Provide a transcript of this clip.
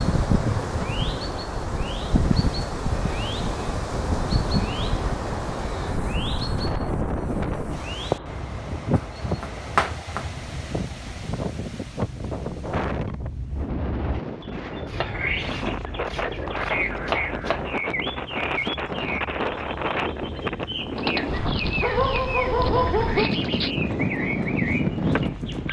(no speech)